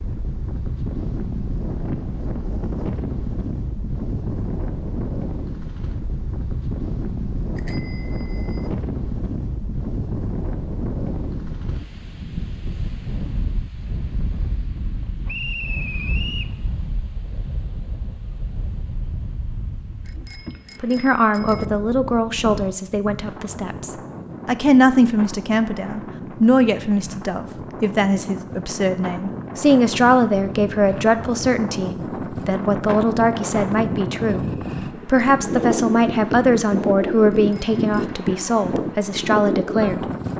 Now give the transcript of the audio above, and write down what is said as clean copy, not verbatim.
putting her arm over the little girl's shoulders as they went up the steps. "I care nothing for Mr. Camperdown, nor yet for Mr. Dove, if that is his absurd name." Seeing Estralla there gave her a dreadful certainty that what the little darky said might be true. Perhaps the vessel might have others on board who were being taken off to be sold, as Estralla declared.